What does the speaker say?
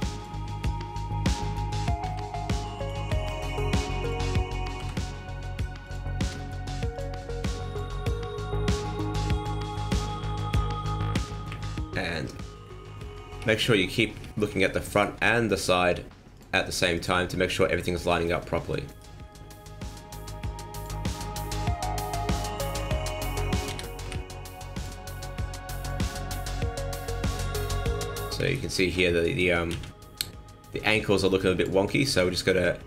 And make sure you keep looking at the front and the side at the same time to make sure everything's lining up properly. So you can see here that the ankles are looking a bit wonky, so we're just going to